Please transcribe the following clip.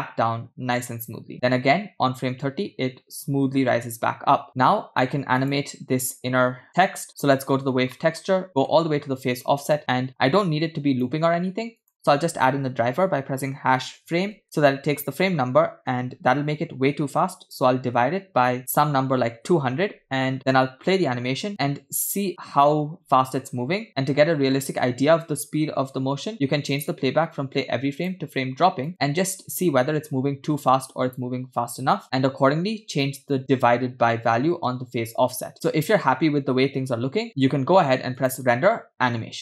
down nice and smoothly. Then again, on frame 30, it smoothly rises back up. Now I can animate this inner text. So let's go to the wave texture, go all the way to the face offset, and I don't need it to be looping or anything. So I'll just add in the driver by pressing #frame so that it takes the frame number, and that'll make it way too fast. So I'll divide it by some number like 200, and then I'll play the animation and see how fast it's moving. And to get a realistic idea of the speed of the motion, you can change the playback from play every frame to frame dropping and just see whether it's moving too fast or it's moving fast enough, and accordingly change the divided by value on the face offset. So if you're happy with the way things are looking, you can go ahead and press render animation.